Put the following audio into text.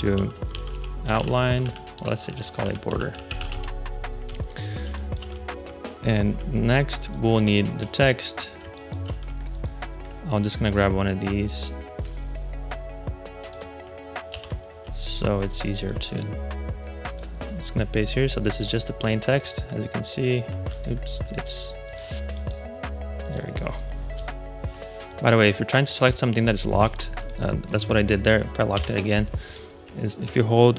do outline. Well, let's say just call it border. And next we'll need the text. I'm just gonna grab one of these so it's easier to. I'm just gonna paste here. So this is just a plain text, as you can see. Oops, there we go. By the way, if you're trying to select something that is locked, that's what I did there. If I locked it again, is if you hold